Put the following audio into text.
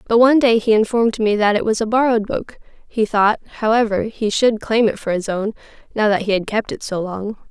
But one day he informed me that it was a borrowed book. He thought, however, he should claim it for his own, now that he had kept it so long.